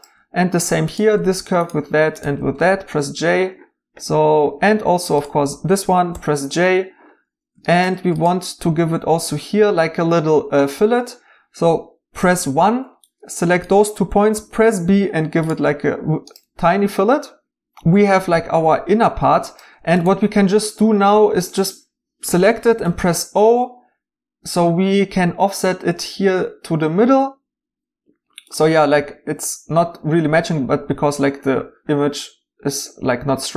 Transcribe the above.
And the same here, this curve with that and with that, press J. So, and also of course this one, press J. And we want to give it also here like a little fillet. So press 1, select those 2 points, press B and give it like a tiny fillet. We have like our inner part. And what we can just do now is just select it and press O. So we can offset it here to the middle. So yeah, like it's not really matching, but because like the image is like not straight.